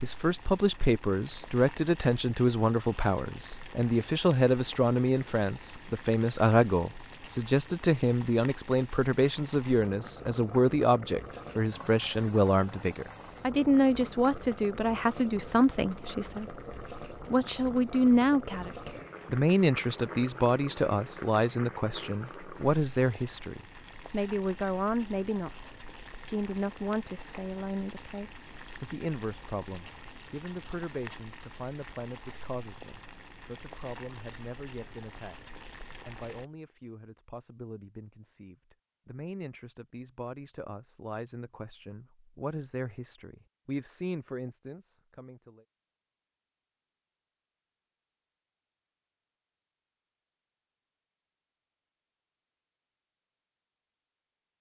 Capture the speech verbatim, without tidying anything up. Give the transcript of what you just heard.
His first published papers directed attention to his wonderful powers, and the official head of astronomy in France, the famous Arago, suggested to him the unexplained perturbations of Uranus as a worthy object for his fresh and well-armed vigor. "I didn't know just what to do, but I had to do something," she said. "What shall we do now, Kadok?" The main interest of these bodies to us lies in the question, what is their history? Maybe we go on, maybe not. Jean did not want to stay alone in the play. But the inverse problem, given the perturbations to find the planet which causes them, such a problem had never yet been attacked, and by only a few had its possibility been conceived. The main interest of these bodies to us lies in the question, what is their history? We have seen, for instance, coming to late